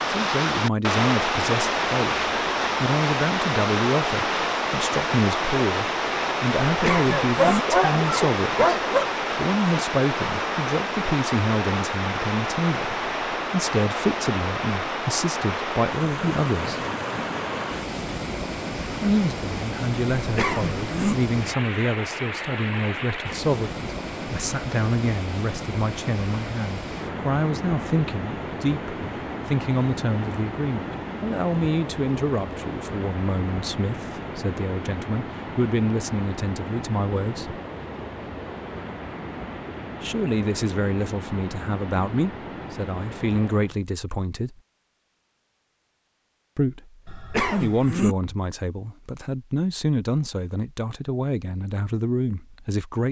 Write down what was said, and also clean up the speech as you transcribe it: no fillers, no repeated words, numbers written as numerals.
So great was my desire to possess the cloak, that I was about to double the offer, which struck me as poor, and add that I would give him 10 sovereigns. But when I had spoken, he dropped the piece he held in his hand upon the table, and stared fixedly at me, assisted by all the others. When he was gone, and Yoletta had followed, leaving some of the others still studying those wretched sovereigns, I sat down again and rested my chin on my hand, for I was now thinking deeply, thinking on the terms of the agreement. "Allow me to interrupt you for one moment, Smith," said the old gentleman, who had been listening attentively to my words. "Surely this is very little for me to have about me," said I, feeling greatly disappointed. Fruit. Only one flew onto my table, but had no sooner done so than it darted away again and out of the room, as if greatly